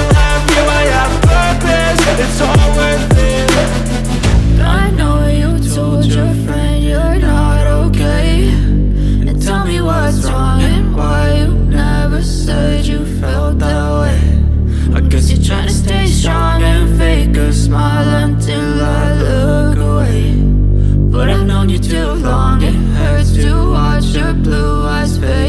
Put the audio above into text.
Feel I have purpose, it's all worth it. I know you told your friend you're not okay, and tell me what's wrong and why you never said you felt that way. I guess you're trying to stay strong and fake a smile until I look away. But I've known you too long, it hurts to watch your blue eyes fade.